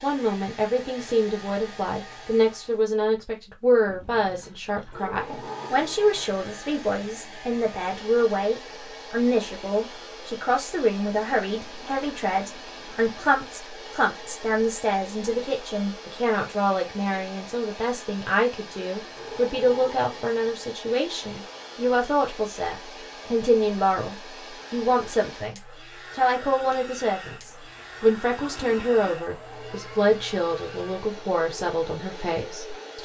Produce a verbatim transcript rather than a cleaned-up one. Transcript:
One moment everything seemed devoid of life, the next there was an unexpected whir, buzz, and sharp cry. When she was sure the three boys in the bed were awake and miserable, she crossed the room with a hurried, heavy tread, and clumped, clumped down the stairs into the kitchen. I cannot draw like Mary, and so the best thing I could do would be to look out for another situation. "You are thoughtful, sir," continued Laurel. "You want something. Shall I call one of the servants?" When Freckles turned her over, his blood chilled and a look of horror settled on her face.